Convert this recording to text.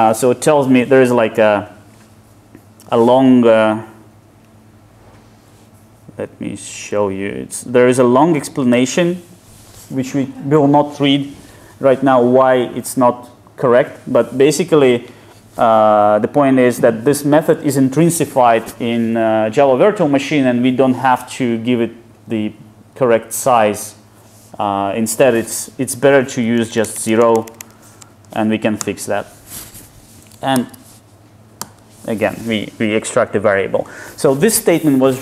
So it tells me there is like a long, let me show you, there is a long explanation which we will not read right now why it's not correct, but basically the point is that this method is intrinsified in Java virtual machine, and we don't have to give it the correct size. Instead, it's better to use just 0, and we can fix that. And again, we extract the variable. So this statement was